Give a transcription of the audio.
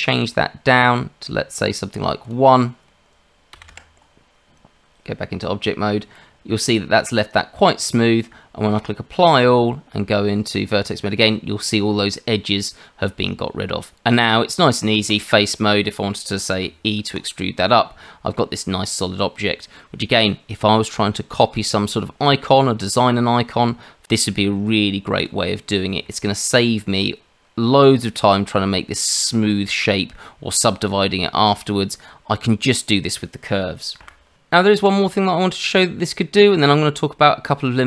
change that down to, let's say, something like 1. Go back into object mode. You'll see that that's left that quite smooth, and when I click apply all and go into vertex mode again, you'll see all those edges have been got rid of. And now it's nice and easy, face mode, if I wanted to say E to extrude that up, I've got this nice solid object, which again, if I was trying to copy some sort of icon or design an icon, this would be a really great way of doing it. It's going to save me loads of time trying to make this smooth shape or subdividing it afterwards. I can just do this with the curves. Now there is one more thing that I wanted to show that this could do, and then I'm going to talk about a couple of